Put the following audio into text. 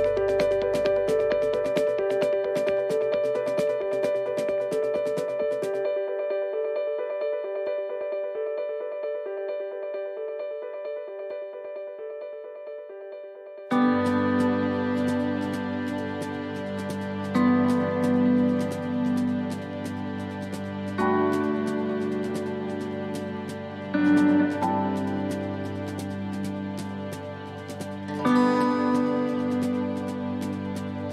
(no speech)